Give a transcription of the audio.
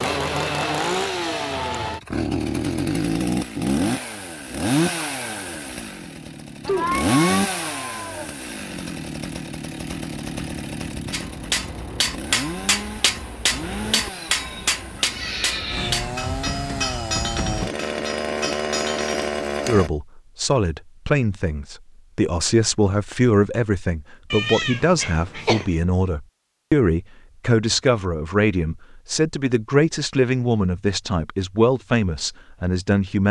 Durable, solid, plain things. The Osseous will have fewer of everything, but what he does have will be in order. Curie, co-discoverer of radium, said to be the greatest living woman of this type, is world famous and has done humanity